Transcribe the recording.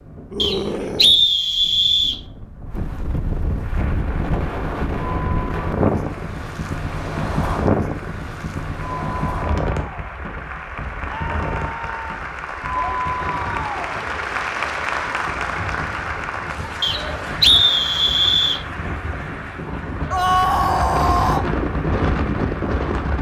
(no speech)